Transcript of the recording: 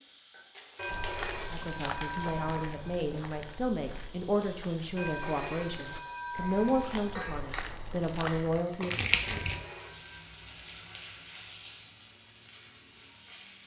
Sacrifices you may already have made and might still make in order to ensure their cooperation can no more count upon it than upon the loyalty of